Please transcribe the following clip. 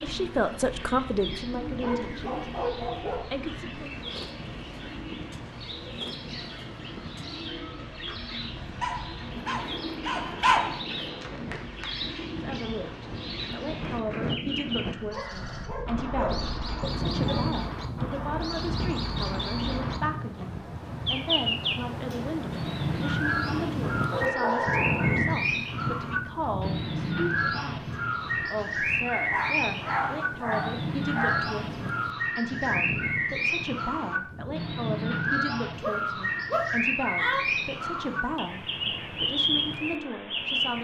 She felt such confidence in my good intentions and could support. As I lived. At length, however, he did look towards me, and he bowed, but such a bow. At the bottom of his drink, however, she looked back again, and then, not at the window, wishing from the door, she saw Mrs. Cooper herself, but to be called sweet. Oh, Sarah. At length, however, he did look towards me, and he bowed, but such a bow. At length, however, he did look towards me, and he bowed, but such a bow. But issuing from the door, she saw